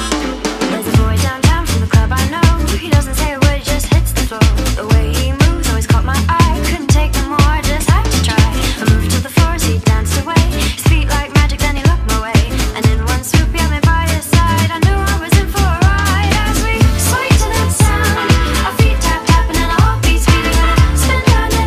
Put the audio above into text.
(no speech)